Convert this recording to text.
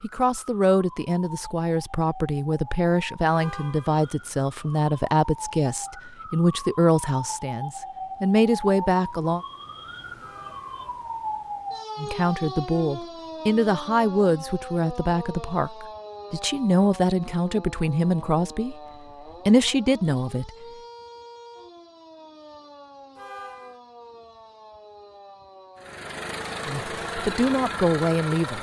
He crossed the road at the end of the squire's property where the parish of Allington divides itself from that of Abbott's Guest, in which the Earl's house stands, and made his way back along and encountered the bull, into the high woods which were at the back of the park. Did she know of that encounter between him and Crosby? And if she did know of it, but do not go away and leave her.